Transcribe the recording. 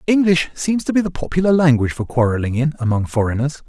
English seems to be the popular language for quarrelling in among foreigners.